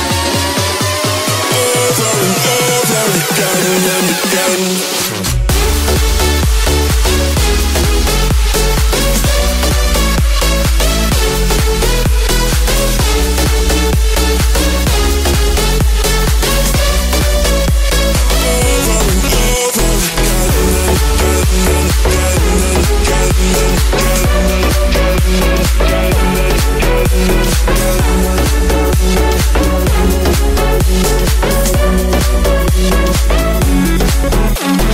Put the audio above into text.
(no speech)